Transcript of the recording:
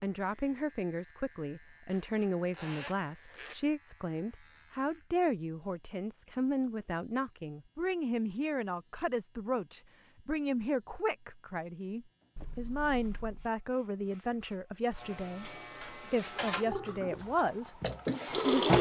and dropping her fingers quickly and turning away from the glass, she exclaimed, "How dare you, Hortense, come in without knocking?" "Bring him here and I'll cut his throat! Bring him here, quick!" cried he. His mind went back over the adventure of yesterday, if of yesterday it was. He was